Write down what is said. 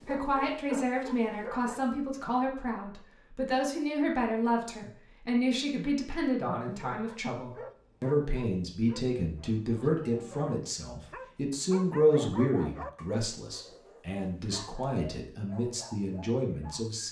Her quiet, reserved manner caused some people to call her proud, but those who knew her better loved her and knew she could be depended on in time of trouble. Whatever pains be taken to divert it from itself, it soon grows weary, restless, and disquieted amidst the enjoyments of